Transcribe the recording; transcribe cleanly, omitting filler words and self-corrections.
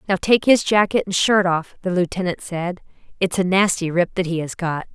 "Now take his jacket and shirt off," the lieutenant said. "It's a nasty rip that he has got."